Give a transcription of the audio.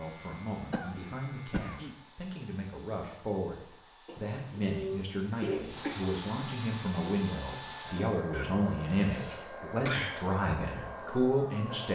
For a moment from behind the catch, thinking to make a rush forward. That minute, Mr. Knightley, who was watching him from a window, the other was only an image, led to drive in, cool and steady.